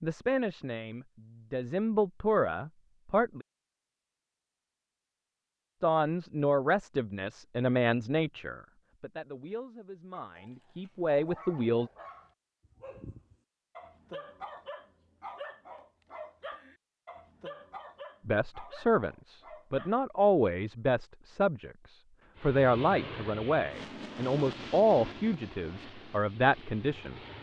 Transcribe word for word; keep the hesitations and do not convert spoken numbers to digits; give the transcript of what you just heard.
The Spanish name desenvoltura partly dawns nor restiveness in a man's nature, but that the wheels of his mind keep way with the wheels. Best servants, but not always best subjects, for they are light to run away, and almost all fugitives are of that condition.